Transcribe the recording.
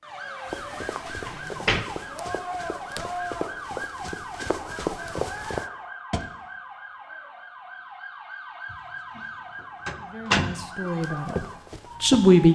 Very nice story about a Shibuibi.